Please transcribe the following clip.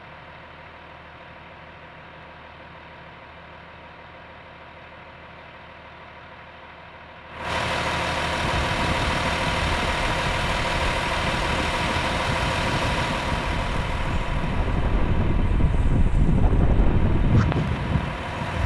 (no speech)